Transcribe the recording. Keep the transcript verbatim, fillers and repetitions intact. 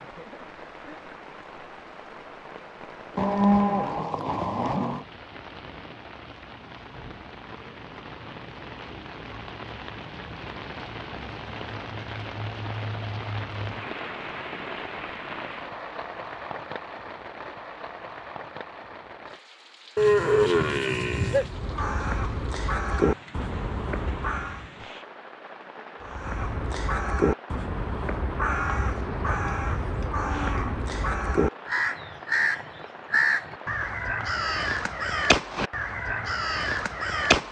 (no speech)